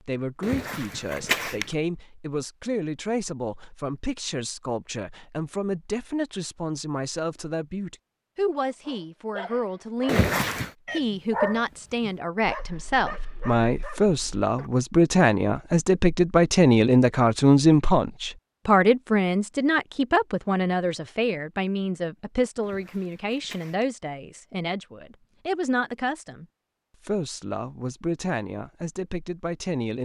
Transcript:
They were great features. It was clearly traceable from pictures, sculpture, and from a definite response in myself to their beauty. Who was he for a girl to lean on? He who could not stand erect himself. My first love was Britannia, as depicted by Tenniel in the cartoons in Punch. Parted friends did not keep up with one another's affair by means of epistolary communication in those days, in Edgewood. It was not the custom. First love was Britannia, as depicted by Tenniel in